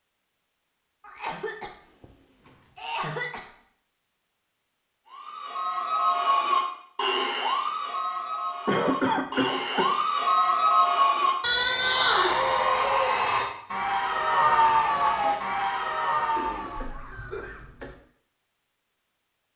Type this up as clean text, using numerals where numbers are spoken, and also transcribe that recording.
(no speech)